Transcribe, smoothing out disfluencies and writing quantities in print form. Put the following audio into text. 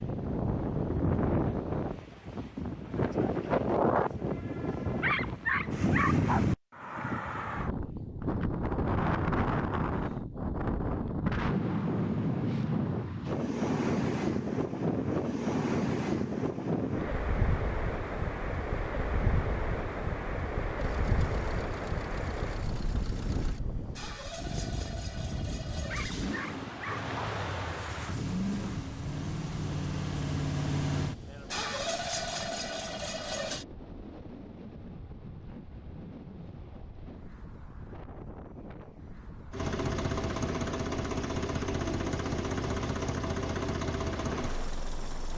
(no speech)